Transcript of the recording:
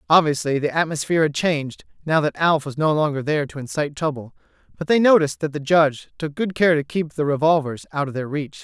Obviously, the atmosphere had changed now that Alf was no longer there to incite trouble, but they noticed that the judge took good care to keep the revolvers out of their reach.